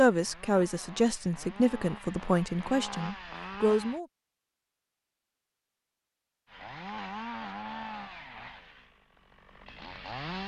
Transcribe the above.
service carries a suggestion significant for the point in question, grows more.